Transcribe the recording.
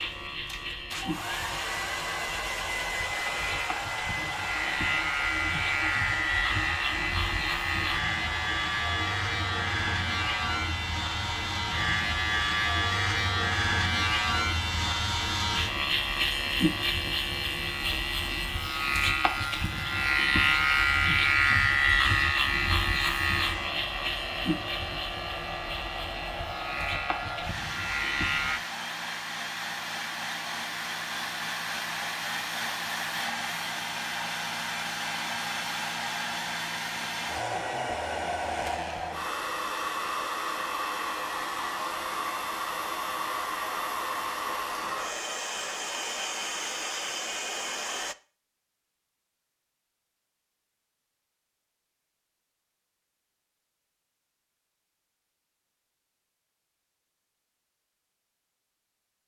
(no speech)